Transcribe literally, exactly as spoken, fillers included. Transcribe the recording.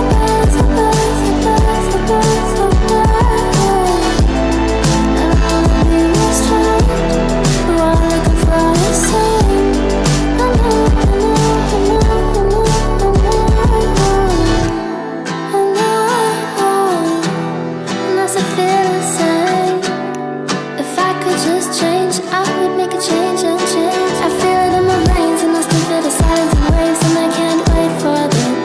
(no speech)